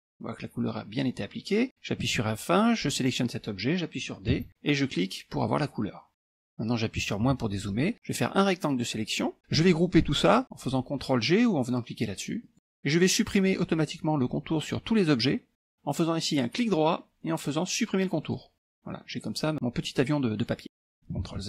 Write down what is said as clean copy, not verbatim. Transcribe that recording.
On voit que la couleur a bien été appliquée, j'appuie sur F1, je sélectionne cet objet, j'appuie sur D, et je clique pour avoir la couleur. Maintenant j'appuie sur moins pour dézoomer, je vais faire un rectangle de sélection, je vais grouper tout ça en faisant CTRL-G ou en venant cliquer là-dessus, et je vais supprimer automatiquement le contour sur tous les objets, en faisant ici un clic droit, et en faisant supprimer le contour. Voilà, j'ai comme ça mon petit avion de papier. CTRL-Z,